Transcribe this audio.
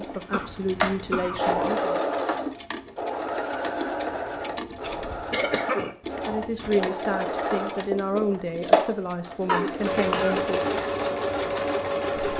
of absolute mutilation, and it is really sad to think that in our own day a civilized woman can hang on to